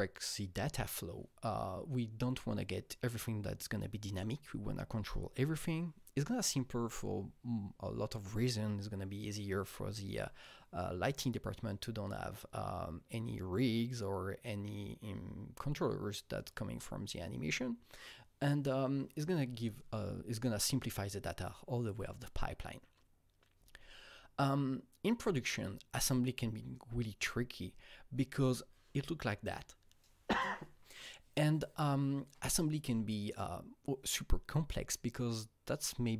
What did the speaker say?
hierarchy data flow, we don't want to get everything that's going to be dynamic. We want to control everything. It's going to simple for a lot of reasons. It's going to be easier for the lighting department to don't have any rigs or any controllers that's coming from the animation. And it's going to give, it's going to simplify the data all the way of the pipeline. In production, assembly can be really tricky because it looks like that. And assembly can be super complex because that's maybe